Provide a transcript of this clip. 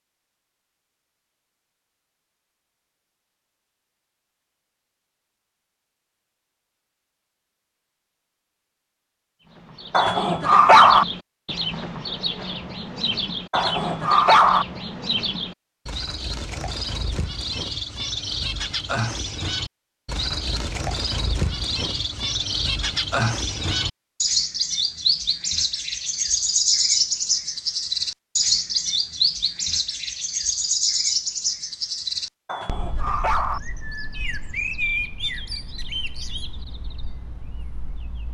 (no speech)